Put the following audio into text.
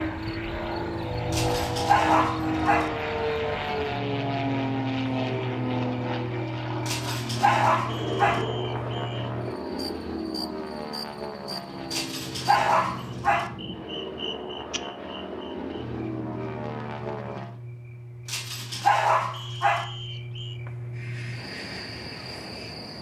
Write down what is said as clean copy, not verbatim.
(no speech)